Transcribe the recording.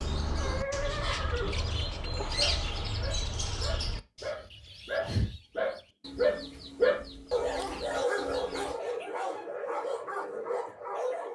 (no speech)